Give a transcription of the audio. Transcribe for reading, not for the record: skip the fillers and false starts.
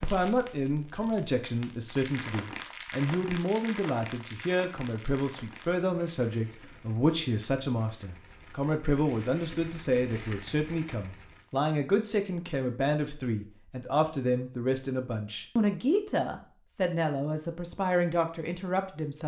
If I am not in, Comrade Jackson is certain to be, and he will be more than delighted to hear Comrade Preble speak further on the subject of which he is such a master. Comrade Preble was understood to say that he would certainly come. Lying a good second came a band of 3, and after them the rest in a bunch. Unagita, said Nello as the perspiring doctor interrupted himself